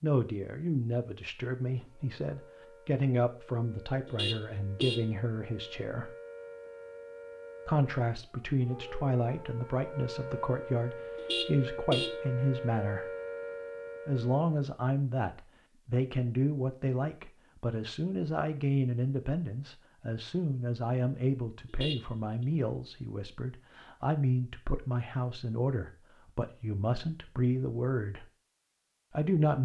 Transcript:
"No, dear, you never disturb me," he said, getting up from the typewriter and giving her his chair. Contrast between its twilight and the brightness of the courtyard is quite in his manner. As long as I'm that, they can do what they like, but as soon as I gain an independence, as soon as I am able to pay for my meals, he whispered, I mean to put my house in order, but you mustn't breathe a word. I do not